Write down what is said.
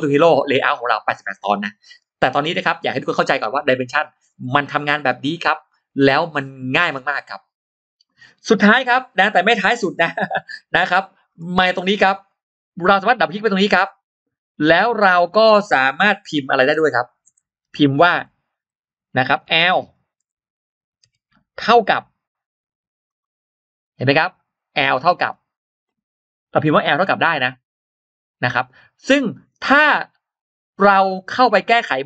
to Hero Layout ของเรา88ตอนนะแต่ตอนนี้นะครับอยากให้ทุกคนเข้าใจก่อนว่า Dimension มันทำงานแบบนี้ครับแล้วมันง่ายมากๆครับสุดท้ายครับนะแต่ไม่ท้ายสุดนะครับมาตรงนี้ครับเราสามารถดับคลิกไปตรงนี้ครับแล้วเราก็สามารถพิมพ์อะไรได้ด้วยครับพิมพ์ว่านะครับ L เท่ากับเห็นไหมครับ L เท่ากับเราพิมพ์ว่า L เท่ากับได้นะครับซึ่งถ้าเราเข้าไปแก้ไข